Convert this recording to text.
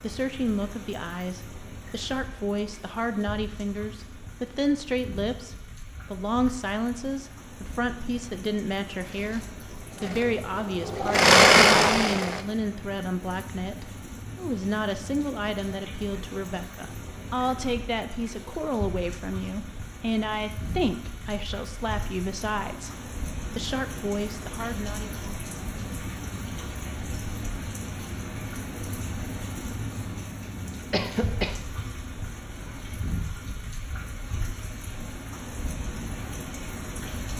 The searching look of the eyes, the sharp voice, the hard knotty fingers, the thin straight lips, the long silences, the front piece that didn't match her hair, the very obvious part of the linen thread on black net. There was not a single item that appealed to Rebecca. "I'll take that piece of coral away from you, and I think I shall slap you besides." The sharp voice, the hard knotty fingers.